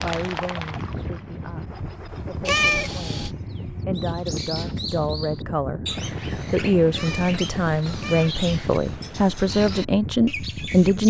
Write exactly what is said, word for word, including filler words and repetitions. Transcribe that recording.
I then stood the eye, the face of flame, and dyed of a dark, dull red color. The ears from time to time rang painfully, has preserved an ancient indigenous